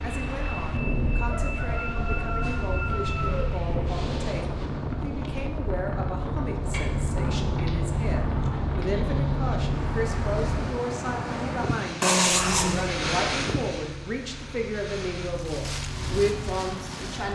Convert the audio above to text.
As he went on, concentrating on becoming a goldfish in the bowl on the table, he became aware of a humming sensation in his head. With infinite caution, Chris closed the door silently behind him and, running lightly forward, reached the figure of the Negro boy. With